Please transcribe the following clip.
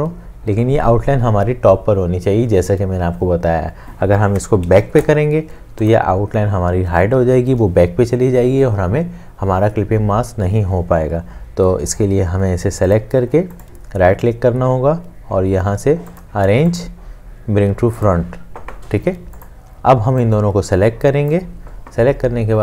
लेकिन ये आउटलाइन हमारी टॉप पर होनी चाहिए जैसा कि मैंने आपको बताया। अगर हम इसको बैक पे करेंगे तो ये आउटलाइन हमारी हाइड हो जाएगी, वो बैक पे चली जाएगी और हमें हमारा क्लिपिंग मास्क नहीं हो पाएगा। तो इसके लिए हमें इसे सेलेक्ट करके राइट क्लिक करना होगा और यहाँ से अरेंज ब्रिंग टू फ्रंट, ठीक है। अब हम इन दोनों को सेलेक्ट करेंगे। सेलेक्ट करने के बाद